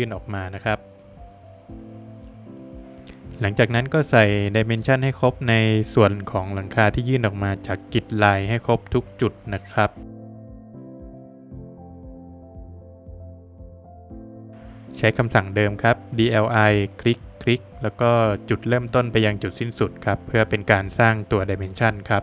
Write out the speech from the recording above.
ขึ้นออกมานะครับหลังจากนั้นก็ใส่ Dimension ให้ครบในส่วนของหลังคาที่ยื่นออกมาจากกริดไลน์ให้ครบทุกจุดนะครับใช้คำสั่งเดิมครับ DLI คลิกแล้วก็จุดเริ่มต้นไปยังจุดสิ้นสุดครับเพื่อเป็นการสร้างตัว Dimension ครับ